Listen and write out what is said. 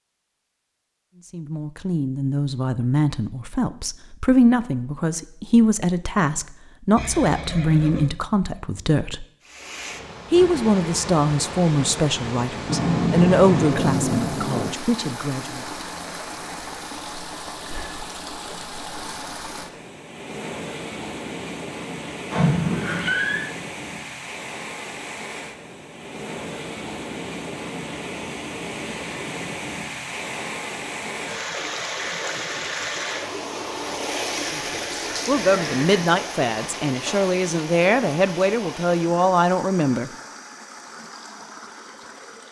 It seemed more clean than those of either Manton or Phelps, proving nothing because he was at a task not so apt to bring him into contact with dirt. He was one of the Star's former special writers, and an older classmate at college which had graduated. We'll go to the midnight fads, and if Shirley isn't there, the head waiter will tell you all I don't remember.